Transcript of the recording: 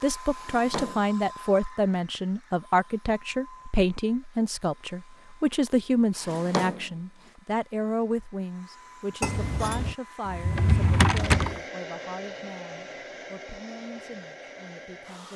This book tries to find that fourth dimension of architecture, painting, and sculpture, which is the human soul in action, that arrow with wings, which is the flash of fire from the flame or the heart of man, or Pygmalion's image when it becomes